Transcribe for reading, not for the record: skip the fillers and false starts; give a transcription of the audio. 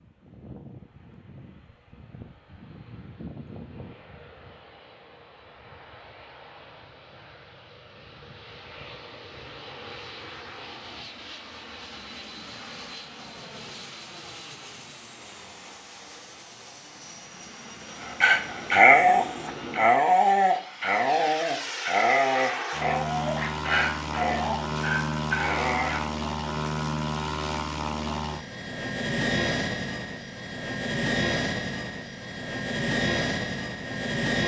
(no speech)